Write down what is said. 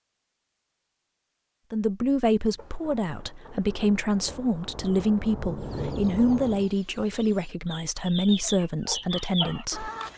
Then the blue vapours poured out and became transformed to living people, in whom the lady joyfully recognised her many servants and attendants,